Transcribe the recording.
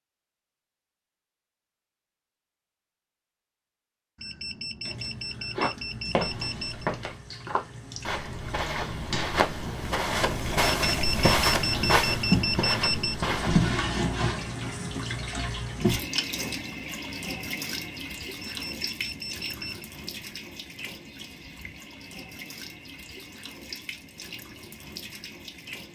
(no speech)